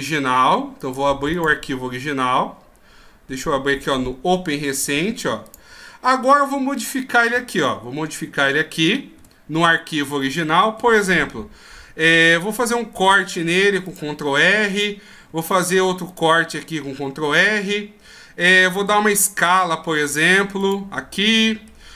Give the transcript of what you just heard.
original. Então vou abrir o arquivo original. Deixa eu abrir aqui, ó, no Open Recente, ó. Agora eu vou modificar ele aqui, ó. Vou modificar ele aqui no arquivo original. Por exemplo, vou fazer um corte nele com Ctrl R. Vou fazer outro corte aqui com Ctrl R. Vou dar uma escala, por exemplo, aqui.